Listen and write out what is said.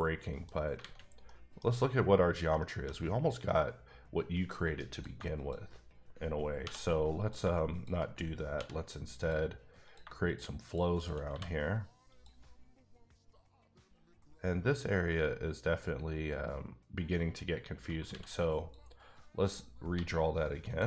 breaking, but let's look at what our geometry is. We almost got what you created to begin with in a way. So let's not do that. Let's instead create some flows around here. And this area is definitely beginning to get confusing. So let's redraw that again.